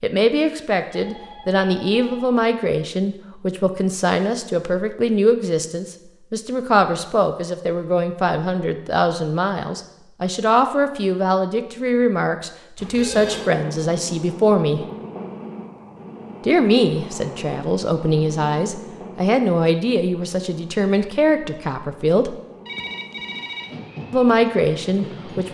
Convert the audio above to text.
It may be expected that on the eve of a migration which will consign us to a perfectly new existence, Mr. Micawber spoke as if they were going 500,000 miles, I should offer a few valedictory remarks to two such friends as I see before me. "Dear me," said Traddles, opening his eyes, "I had no idea you were such a determined character, Copperfield." "A migration which